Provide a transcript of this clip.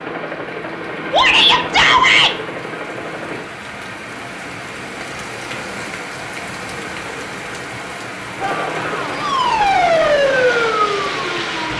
What are you doing?